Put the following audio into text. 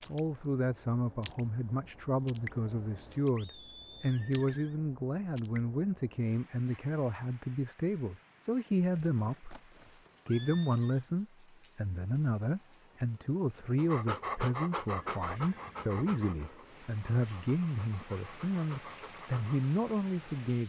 All through that summer, Pahom had much trouble because of the steward, and he was even glad when winter came and the cattle had to be stabled. So he had them up, gave them one lesson, and then another, and 2 or 3 of the peasants were fined so easily, and to have gained him for a friend, and he not only forgave